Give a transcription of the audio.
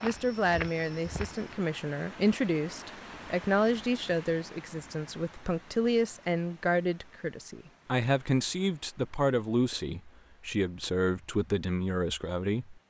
Mr. Vladimir and the Assistant Commissioner, introduced, acknowledged each other's existence with punctilious and guarded courtesy. "I have conceived the part of Lucy," she observed with the demurest gravity.